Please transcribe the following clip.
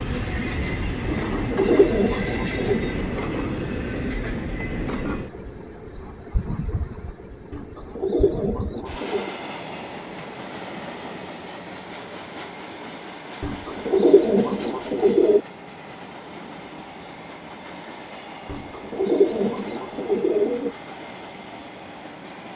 (no speech)